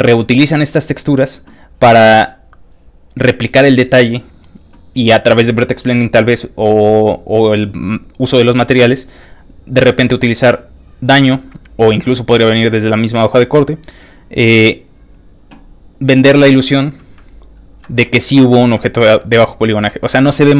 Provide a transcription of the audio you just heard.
reutilizan estas texturas para replicar el detalle y a través de vertex blending tal vez o el uso de los materiales de repente utilizar daño, o incluso podría venir desde la misma hoja de corte, vender la ilusión de que sí hubo un objeto de bajo poligonaje. O sea, no se ve